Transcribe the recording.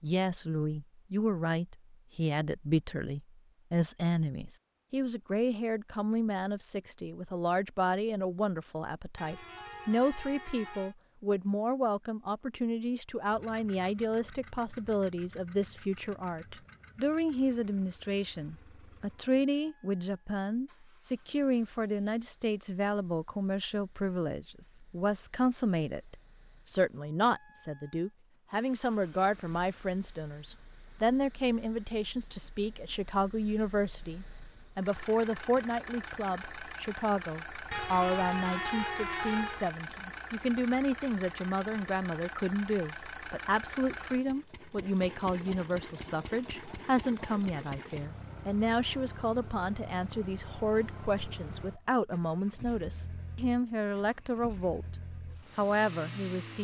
Yes, Louis, you were right," he added bitterly, "as enemies." He was a gray-haired, comely man of 60, with a large body and a wonderful appetite. No three people would more welcome opportunities to outline the idealistic possibilities of this future art. During his administration, a treaty with Japan, securing for the United States valuable commercial privileges, was consummated. "Certainly not," said the Duke, having some regard for my friend's donors. Then there came invitations to speak at Chicago University and before the Fortnightly Club, Chicago, all around 1916-17. You can do many things that your mother and grandmother couldn't do, but absolute freedom, what you may call universal suffrage, hasn't come yet, I fear. And now she was called upon to answer these horrid questions without a moment's notice. Him her electoral vote. However, he received